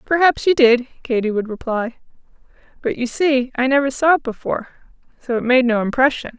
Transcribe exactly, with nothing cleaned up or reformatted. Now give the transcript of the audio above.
"Perhaps you did," Katy would reply. "But you see, I never saw it before, so it made no impression."